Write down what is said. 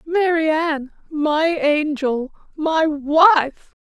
Marianne, my angel, my wife!